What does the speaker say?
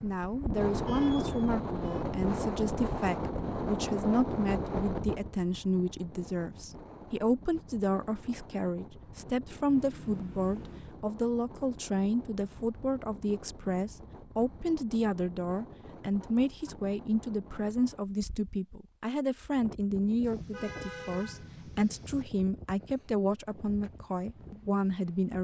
Now, there is one most remarkable and suggestive fact which has not met with the attention which it deserves. He opened the door of his carriage, stepped from the footboard of the local train to the footboard of the express, opened the other door, and made his way into the presence of these two people. I had a friend in the New York detective force, and through him I kept a watch upon McCoy. One had been